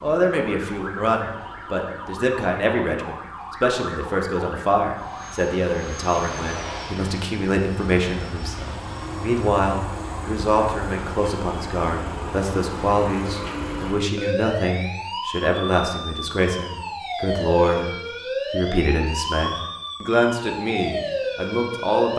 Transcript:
Oh, there may be a few who can run, but there's them kind in every regiment, especially when they first goes on fire, said the other in a tolerant way. He must accumulate information for himself. Meanwhile, he resolved to remain close upon his guard, lest those qualities, of which he knew nothing, should everlastingly disgrace him. Good Lord, he repeated in dismay. He glanced at me and looked all about.